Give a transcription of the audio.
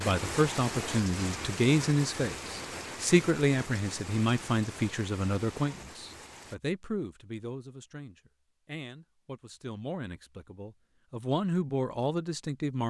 by the first opportunity to gaze in his face, secretly apprehensive he might find the features of another acquaintance, but they proved to be those of a stranger, and, what was still more inexplicable, of one who bore all the distinctive marks